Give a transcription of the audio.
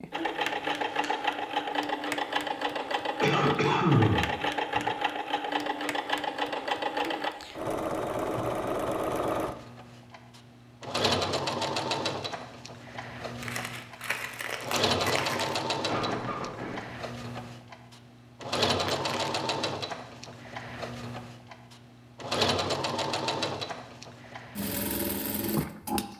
(no speech)